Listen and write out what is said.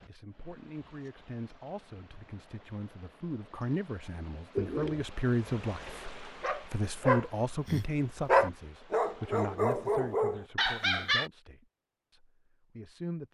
This important inquiry extends also to the constituents of the food of carnivorous animals in the earliest periods of life, for this food also contains substances which are not necessary for their support in the adult state. We assume that